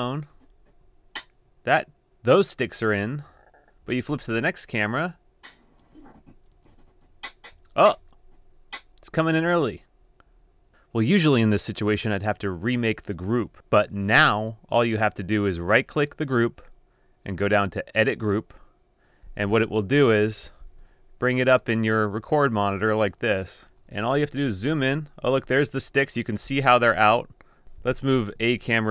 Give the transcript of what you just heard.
Those sticks are in, but you flip to the next camera. Oh, it's coming in early. Well, usually in this situation, I'd have to remake the group, but now all you have to do is right-click the group and go down to Edit Group, and what it will do is bring it up in your record monitor like this, and all you have to do is zoom in. Oh, look, there's the sticks. You can see how they're out. Let's move a camera